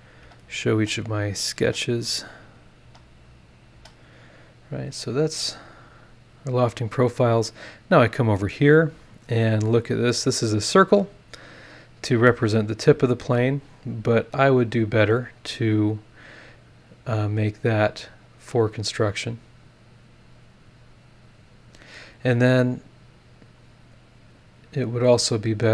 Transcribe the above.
show each of my sketches. Right, so that's our lofting profiles. Now I come over here and look at this. This is a circle to represent the tip of the plane, but I would do better to make that for construction. And then it would also be better